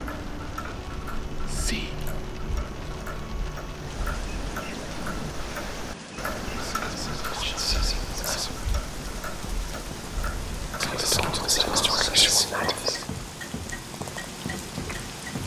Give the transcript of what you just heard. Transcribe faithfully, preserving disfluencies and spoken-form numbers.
C.